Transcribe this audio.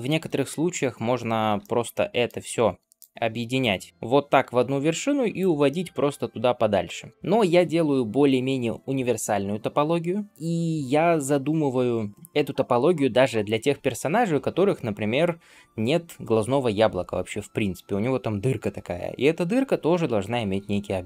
В некоторых случаях можно просто это все объединять вот так в одну вершину и уводить просто туда подальше. Но я делаю более-менее универсальную топологию, и я задумываю эту топологию даже для тех персонажей, у которых, например, нет глазного яблока вообще в принципе, у него там дырка такая, и эта дырка тоже должна иметь некий объем.